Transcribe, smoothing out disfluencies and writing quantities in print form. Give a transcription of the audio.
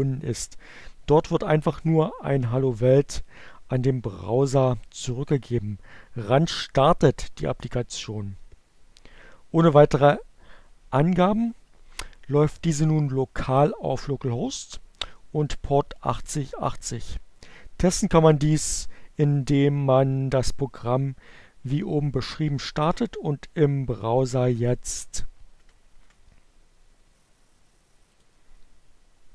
ist. Dort wird einfach nur ein Hallo Welt an den Browser zurückgegeben. Run startet die Applikation. Ohne weitere Angaben läuft diese nun lokal auf Localhost und Port 8080. Testen kann man dies, indem man das Programm wie oben beschrieben startet und im Browser jetzt